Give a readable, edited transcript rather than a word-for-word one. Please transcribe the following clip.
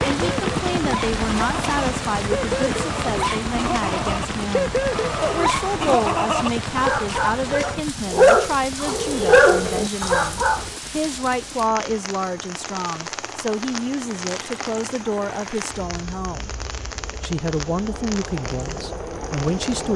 and he complained that they were not satisfied with the good success they had against him, but were so bold as to make captives out of their kinsmen, the tribes of Judah and Benjamin. His right claw is large and strong, so he uses it to close the door of his stolen home. She had a wonderful looking voice, and when she stood